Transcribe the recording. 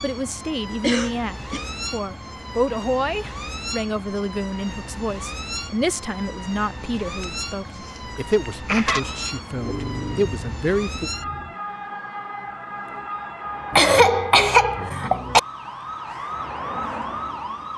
But it was stayed even in the act, for "Boat ahoy!" rang over the lagoon in Hook's voice, and this time it was not Peter who had spoken. If it was interest she felt, it was a very